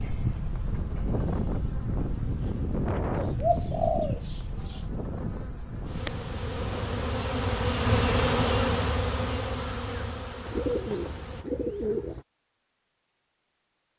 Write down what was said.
(no speech)